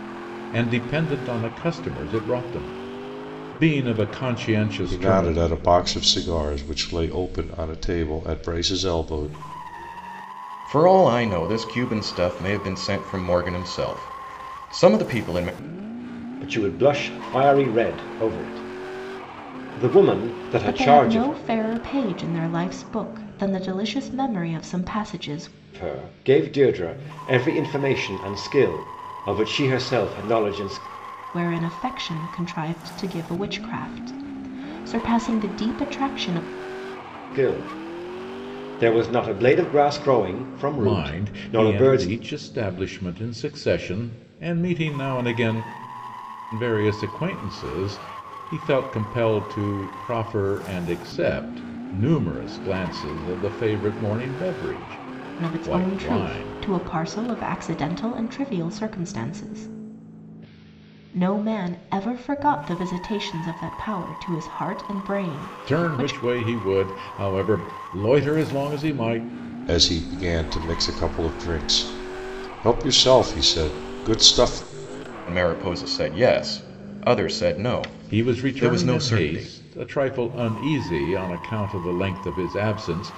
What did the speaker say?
and dependent on the customers it brought them. Being of a conscientious... He nodded at a box of cigars which lay open on a table at Bryce's elbow. For all I know, this Cuban stuff may have been sent from Morgan himself. Some of the people in... But you would blush fiery red over it. The woman that had charge of her... But they have no fairer page in their life's book than the delicious memory of some passages. Her gave Deirdre every information and skill of which she herself had knowledge and skill. Wherein affection contrived to give a witchcraft, surpassing the deep attraction of skill. There was not a blade of grass growing from root, mind, nor a bird's... each establishment in succession, and meeting now and again various acquaintances, he felt compelled to proffer and accept numerous glances of the favorite morning beverage, of its own truth, to a parcel of accidental and trivial circumstances. No man ever forgot the visitations of that power to his heart and brain. Turn which way he would, however, loiter as long as he might. As he began to mix a couple of drinks. Help yourself, he said. Good stuff. And Mariposa said yes. Others said no. He was returning in haste, a trifle uneasy on account of the length of his absence,